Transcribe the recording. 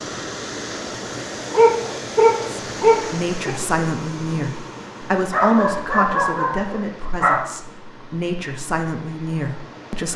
Nature silently near. I was almost conscious of a definite presence. Nature silently near.